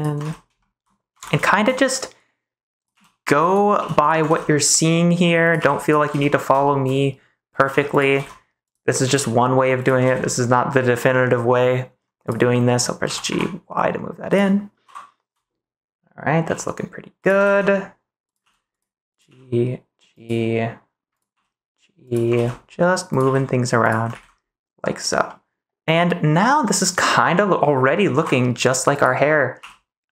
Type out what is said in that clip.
and kind of just go by what you're seeing here. Don't feel like you need to follow me perfectly. This is just one way of doing it. This is not the definitive way of doing this. I'll press GY to move that in. All right, that's looking pretty good. G, just moving things around like so. And now this is kind of already looking just like our hair